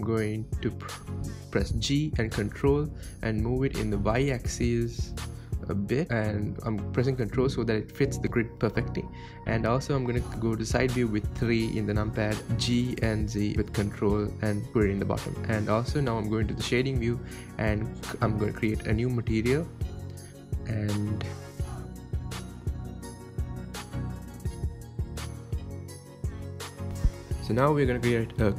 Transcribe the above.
going to press G and Control and move it in the y-axis a bit, and I'm pressing Control so that it fits the grid perfectly. And also I'm going to go to side view with 3 in the numpad, G and Z with Control, and put it in the bottom. And also now I'm going to the shading view and I'm going to create a new material, and so now we're going to create a